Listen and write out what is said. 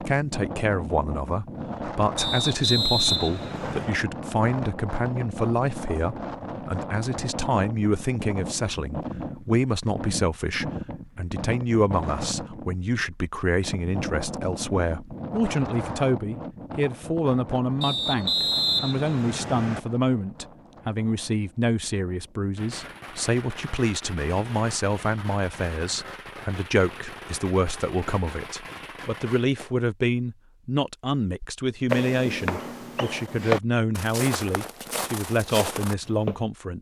can take care of one another, but as it is impossible that you should find a companion for life here, and as it is time you are thinking of settling, we must not be selfish and detain you among us when you should be creating an interest elsewhere. Fortunately for Toby, he had fallen upon a mud bank and was only stunned for the moment, having received no serious bruises. Say what you please to me of myself and my affairs, and a joke is the worst that will come of it. But the relief would have been not unmixed with humiliation if she could have known how easily she was let off in this long conference.